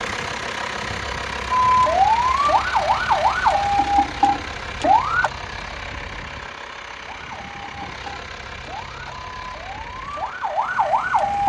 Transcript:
(no speech)